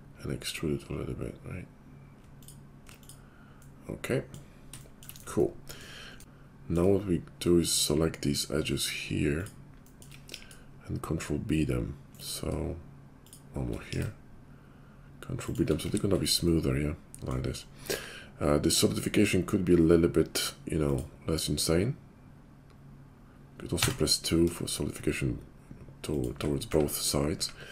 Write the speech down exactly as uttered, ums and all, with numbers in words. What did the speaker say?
and extrude it a little bit, right? Okay, cool. Now what we do is select these edges here and control B them. So one more here, control B them, so they're gonna be smoother, yeah, like this. Uh, the solidification could be a little bit, you know, less insane. You could also press two for solidification to, towards both sides.